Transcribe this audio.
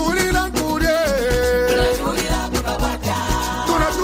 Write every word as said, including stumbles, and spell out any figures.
(no speech)